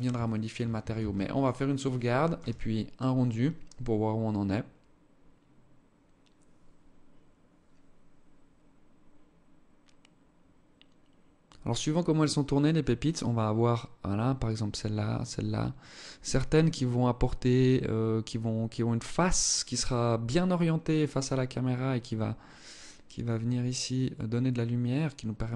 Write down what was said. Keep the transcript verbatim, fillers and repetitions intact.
viendra modifier le matériau. Mais on va faire une sauvegarde et puis un rendu pour voir où on en est. Alors suivant comment elles sont tournées les pépites, on va avoir, voilà, par exemple celle-là, celle-là, certaines qui vont apporter, euh, qui vont, qui ont une face qui sera bien orientée face à la caméra et qui va, qui va venir ici donner de la lumière, qui nous permet